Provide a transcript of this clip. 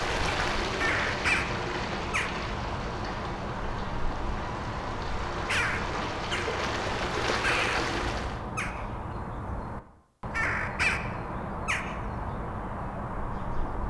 (no speech)